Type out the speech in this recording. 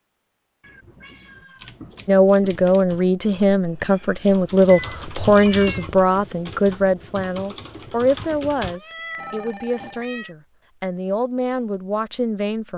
No one to go and read to him and comfort him with little porringers of broth and good red flannel, or if there was, it would be a stranger, and the old man would watch in vain for